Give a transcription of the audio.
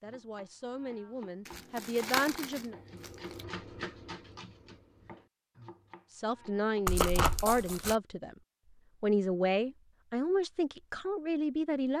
That is why so many women have the advantage of self-denyingly made ardent love to them. When he's away, I almost think it can't really be that he loves